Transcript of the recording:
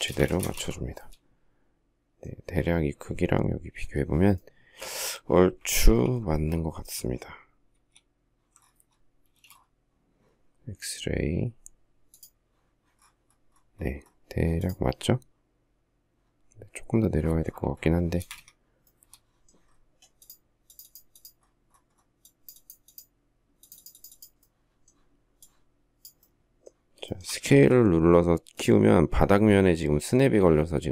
제대로 맞춰줍니다. 네, 대략 이 크기랑 여기 비교해보면 얼추 맞는 것 같습니다. 엑스레이. 네, 대략 맞죠? 네, 조금 더 내려가야 될 것 같긴 한데 자, 스케일을 눌러서 키우면 바닥면에 지금 스냅이 걸려서 지금